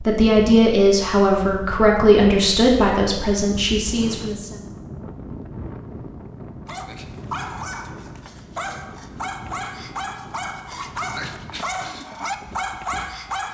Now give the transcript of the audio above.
that the idea is, however, correctly understood by those present, she sees from a